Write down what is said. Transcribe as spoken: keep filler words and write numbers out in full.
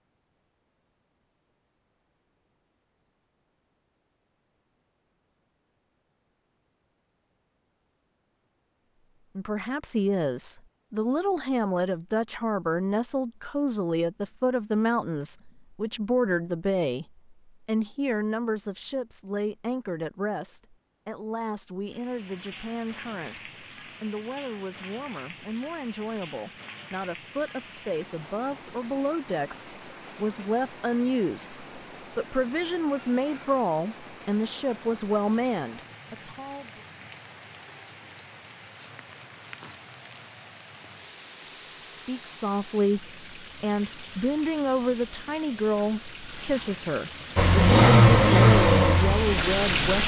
Perhaps he is. The little hamlet of Dutch Harbor nestled cozily at the foot of the mountains which bordered the bay, and here numbers of ships lay anchored at rest. At last we entered the Japan Current, and the weather was warmer and more enjoyable. Not a foot of space above or below decks was left unused, but provision was made for all, and the ship was well manned. A tall speaks softly, and, bending over the tiny girl, kisses her. The sun yellow-red west